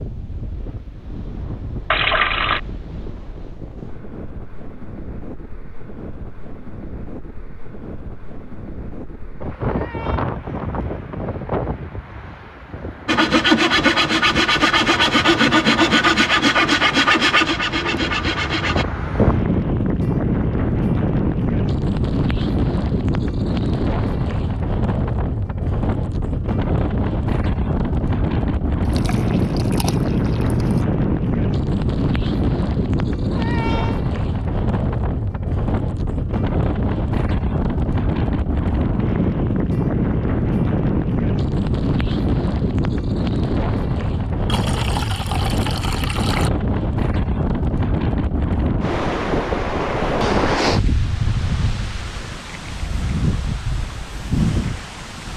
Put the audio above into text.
(no speech)